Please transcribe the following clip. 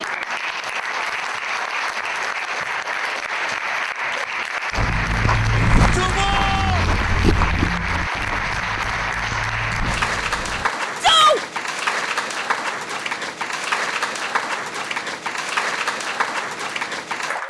(no speech)